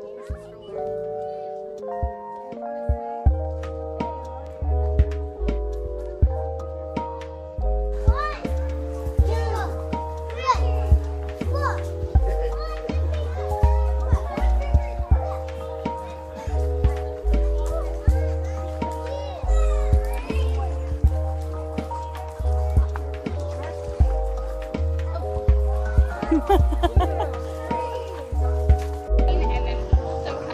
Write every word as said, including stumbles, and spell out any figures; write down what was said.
(no speech)